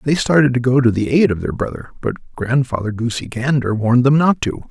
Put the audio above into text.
They started to go to the aid of their brother, but Grandfather Goosey Gander warned them not to.